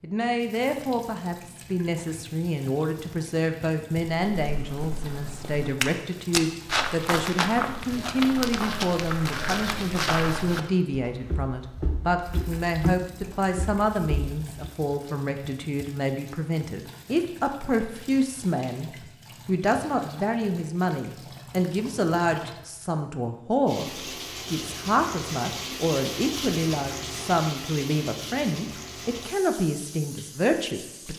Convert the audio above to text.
It may therefore perhaps be necessary, in order to preserve both men and angels in a state of rectitude, that they should have continually before them the punishment of those who have deviated from it. But we may hope that by some other means a fall from rectitude may be prevented. If a profuse man, who does not value his money, and gives a large sum to a whore, gives half as much, or an equally large sum to relieve a friend, it cannot be esteemed as virtue, but